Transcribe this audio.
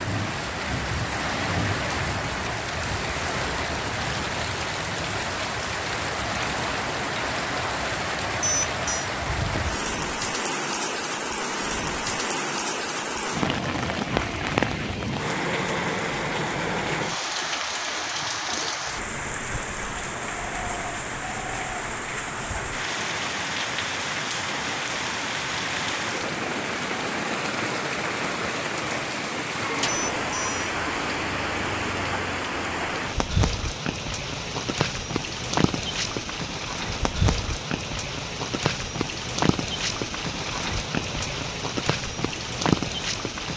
(no speech)